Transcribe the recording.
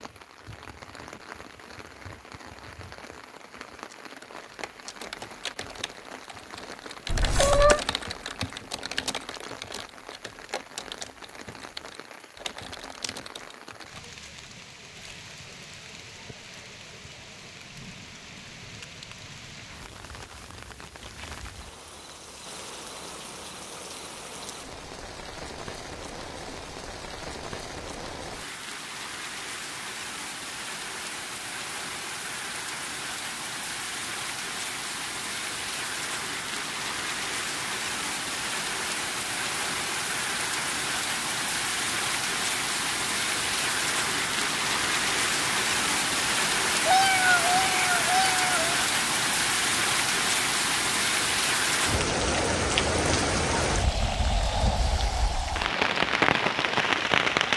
(no speech)